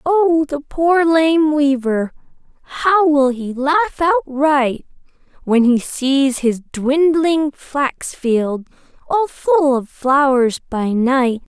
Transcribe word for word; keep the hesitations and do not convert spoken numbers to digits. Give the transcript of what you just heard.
Oh, the poor lame weaver! How will he laugh outright when he sees his dwindling flax field all full of flowers by night?